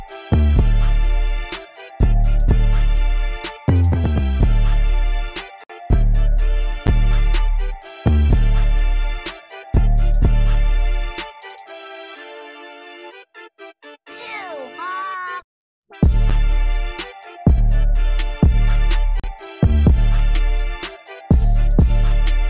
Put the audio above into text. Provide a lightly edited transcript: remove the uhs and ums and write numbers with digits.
(no speech)